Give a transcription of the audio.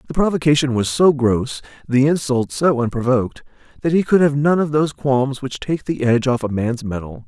The provocation was so gross, the insult so unprovoked, that he could have none of those qualms which take the edge off a man's mettle.